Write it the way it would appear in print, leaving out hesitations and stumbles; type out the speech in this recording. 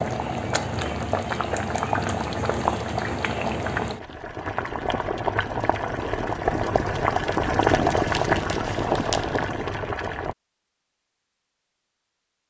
(no speech)